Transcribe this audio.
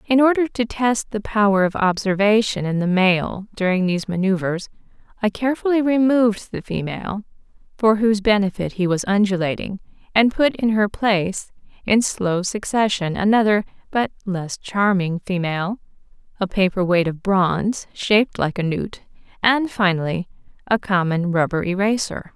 In order to test the power of observation in the male during these maneuvers, I carefully removed the female, for whose benefit he was undulating, and put in her place, in slow succession, another, but less charming female, a paperweight of bronze shaped like a newt, and finally, a common rubber eraser.